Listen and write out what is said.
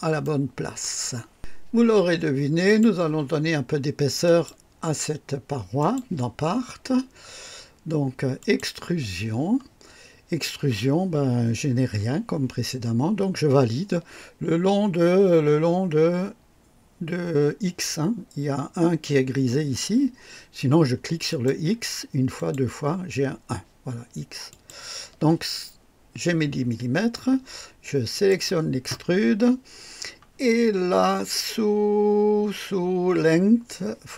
à la bonne place. Vous l'aurez deviné, nous allons donner un peu d'épaisseur à cette paroi d'emparte. Donc extrusion. Extrusion, je n'ai rien comme précédemment, donc je valide le long de X. Il y a un qui est grisé ici, sinon je clique sur le X, une fois, deux fois, j'ai un 1. Voilà, X. Donc j'ai mes 10 mm, je sélectionne l'extrude, et là, sous length,